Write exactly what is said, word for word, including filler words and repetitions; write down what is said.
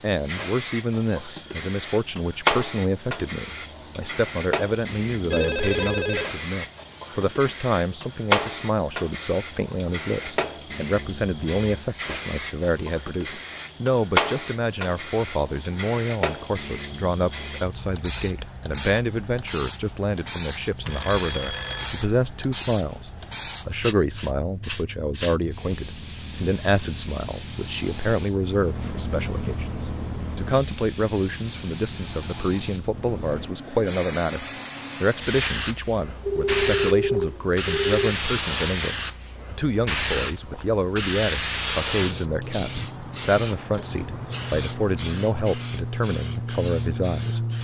And, worse even than this, is a misfortune which personally affected me. My stepmother evidently knew that I had paid another visit to the mill. For the first time, something like a smile showed itself faintly on his lips, and represented the only effect which my severity had produced. No, but just imagine our forefathers in morions and corselets drawn up outside this gate, and a band of adventurers just landed from their ships in the harbor there. He possessed two smiles, a sugary smile, with which I was already acquainted, and an acid smile, which she apparently reserved for special occasions. To contemplate revolutions from the distance of the Parisian boulevards was quite another matter. Their expeditions, each one, were the speculations of great and reverend persons in England. The two youngest boys, with yellow ribiatics, cockades in their caps, sat on the front seat, but it afforded me no help in determining the color of his eyes.